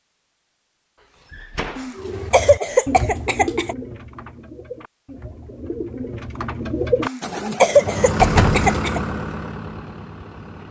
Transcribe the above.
(no speech)